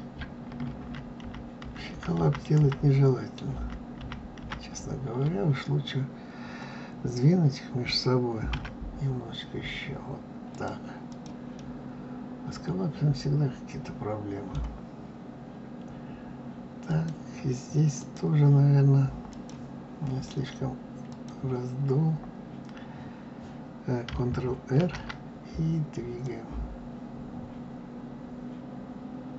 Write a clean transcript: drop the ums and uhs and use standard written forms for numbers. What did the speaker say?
Коллапс делать нежелательно. Честно говоря, уж лучше сдвинуть их между собой немножечко еще. Вот так. А с коллапсом всегда какие-то проблемы. Так, и здесь тоже, наверное, не слишком раздул. Ctrl-R и двигаем.